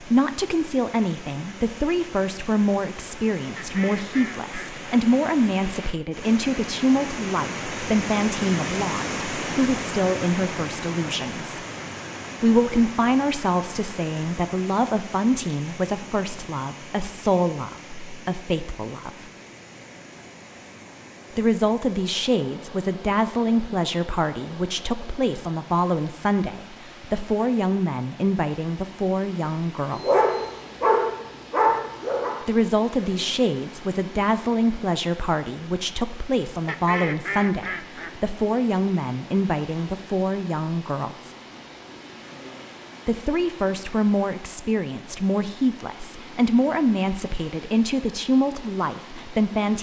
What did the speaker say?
Not to conceal anything, the three first were more experienced, more heedless, and more emancipated into the tumult of life than Fantine the Blonde, who was still in her first illusions. We will confine ourselves to saying that the love of Fantine was a first love, a soul love, a faithful love. The result of these shades was a dazzling pleasure party which took place on the following Sunday, the four young men inviting the four young girls. The result of these shades was a dazzling pleasure party which took place on the following Sunday, the four young men inviting the four young girls. The three first were more experienced, more heedless, and more emancipated into the tumult of life than Fantine